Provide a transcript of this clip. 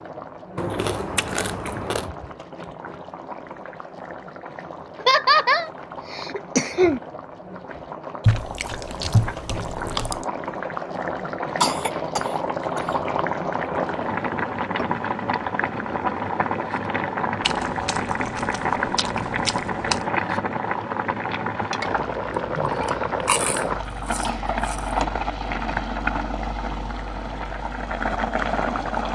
(no speech)